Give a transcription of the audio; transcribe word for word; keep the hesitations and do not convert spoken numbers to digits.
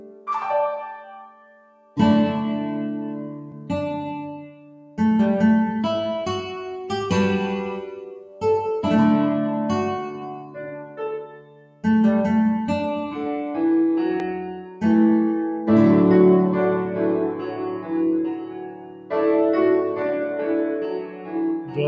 (no speech)